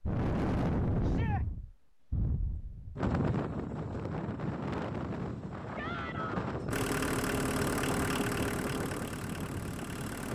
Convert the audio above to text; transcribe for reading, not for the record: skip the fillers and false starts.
(no speech)